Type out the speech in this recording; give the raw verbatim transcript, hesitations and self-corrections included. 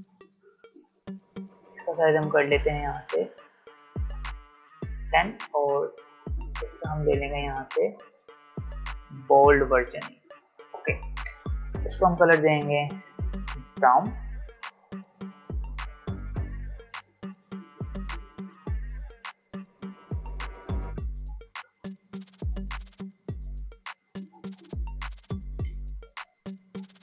इसका साइज हम कर लेते हैं यहाँ से टेन और इसका हम ले लेंगे यहाँ से बोल्ड वर्जन। ओके, इसको हम कलर देंगे ब्राउन।